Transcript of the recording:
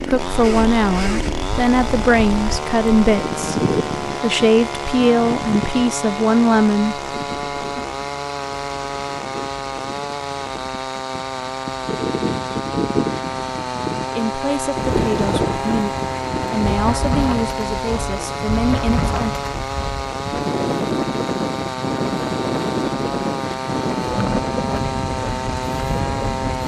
Cook for 1 hour, then add the brains cut in bits, the shaved peel and piece of 1 lemon, in place of potatoes with meat, and may also be used as a basis for many inexpensive.